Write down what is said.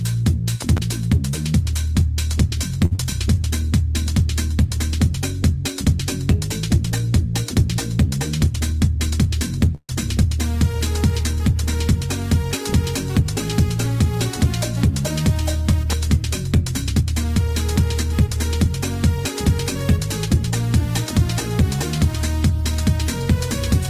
(no speech)